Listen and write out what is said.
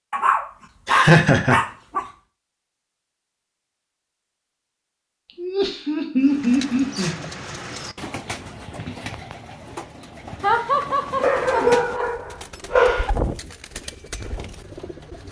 (no speech)